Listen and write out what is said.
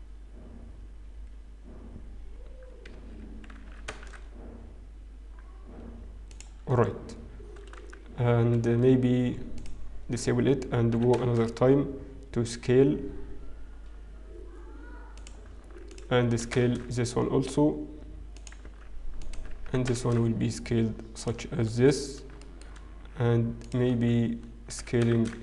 Alright, and maybe disable it and go another time to scale and scale this one also, and this one will be scaled such as this, and maybe scaling